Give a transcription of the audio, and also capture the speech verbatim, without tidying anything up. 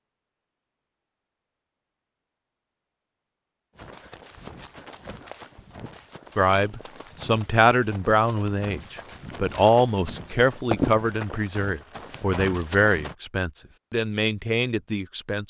Scribe, some tattered and brown with age, but all most carefully covered and preserved, for they were very expensive, and maintained at the expense